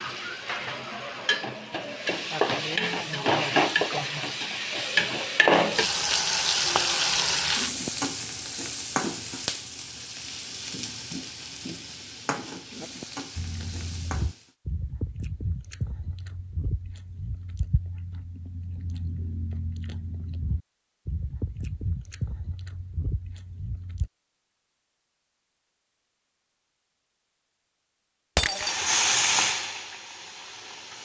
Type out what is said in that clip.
Actually,